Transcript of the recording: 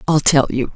I'll tell you.